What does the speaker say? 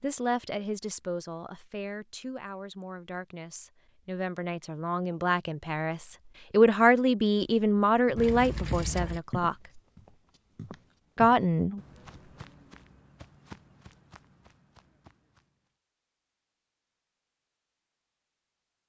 This left at his disposal a fair 2 hours more of darkness. November nights are long and black in Paris. It would hardly be even moderately light before 7 o'clock. Gotten.